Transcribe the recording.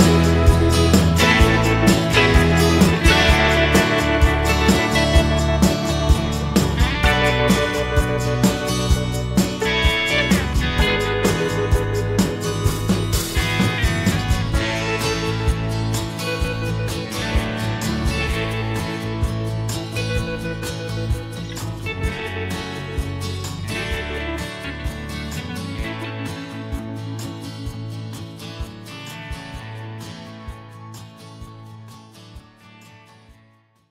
(no speech)